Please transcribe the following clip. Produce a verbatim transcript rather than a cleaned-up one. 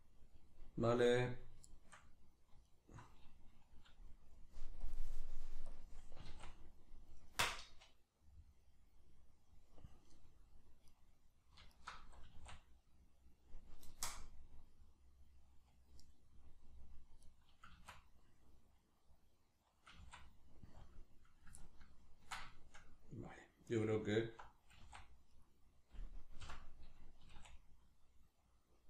Vale. Vale, yo creo que